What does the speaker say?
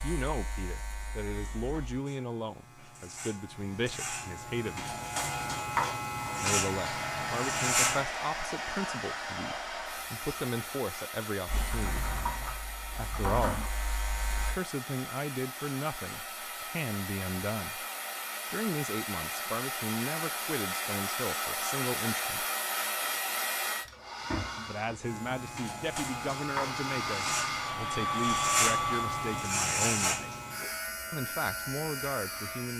You know, Peter, that it is Lord Julian alone that stood between Bishop and his hate of you. Nevertheless, Barbicane professed opposite principles to these, and put them in force at every opportunity. After all, the cursed thing I did for nothing can be undone. During these 8 months, Barbicane never quitted Stones Hill for a single instant. But as His Majesty's Deputy Governor of Jamaica, I'll take leave to correct your mistake in my own way. And in fact, more regard for human